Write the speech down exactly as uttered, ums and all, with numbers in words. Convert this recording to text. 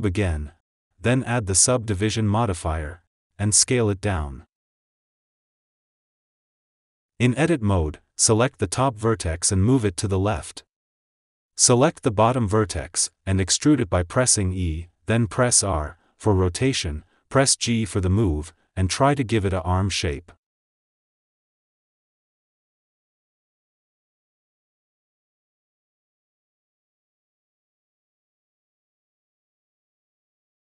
again. Then add the subdivision modifier, and scale it down. In edit mode, select the top vertex and move it to the left. Select the bottom vertex, and extrude it by pressing E, then press R, for rotation, press G for the move, and try to give it a arm shape.